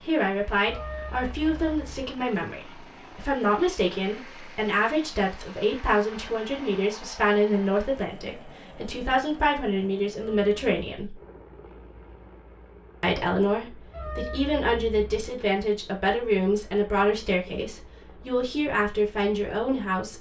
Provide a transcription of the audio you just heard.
"Here," I replied, "are a few of them that stick in my memory. If I'm not mistaken, an average depth of 8,200 meters was found in the North Atlantic, and 2,500 meters in the Mediterranean." Replied Eleanor, "that even under the disadvantage of better rooms and a broader staircase, you will hereafter find your own house